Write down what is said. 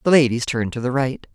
The ladies turned to the right.